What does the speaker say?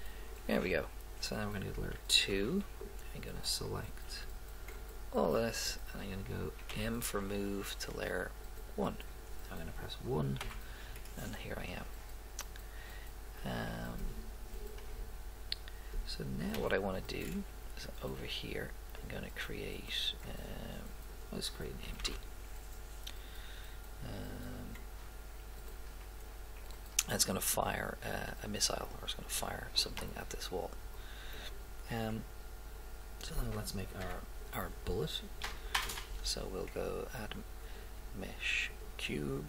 There we go. So now we're going to go to layer 2. I'm going to select all this, and I'm going to go M for move to layer 1. I'm going to press 1, and here I am. So now what I want to do is over here, I'm going to create, let's create an empty. And it's going to fire a missile, or it's going to fire something at this wall. So let's make our bullet. So we'll go add mesh cube,